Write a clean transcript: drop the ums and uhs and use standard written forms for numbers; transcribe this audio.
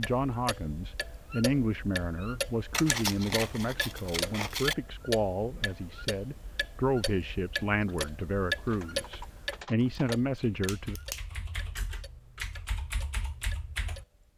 John Hawkins, an English mariner, was cruising in the Gulf of Mexico when a terrific squall, as he said, drove his ships landward to Veracruz, and he sent a messenger to